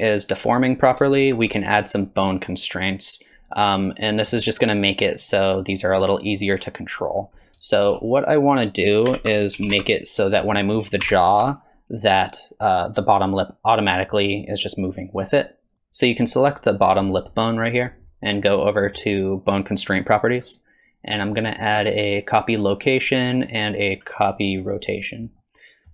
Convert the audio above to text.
is deforming properly, we can add some bone constraints. And this is just going to make it so these are a little easier to control. So what I want to do is make it so that when I move the jaw, that the bottom lip automatically is just moving with it. So you can select the bottom lip bone right here and go over to bone constraint properties. And I'm going to add a copy location and a copy rotation.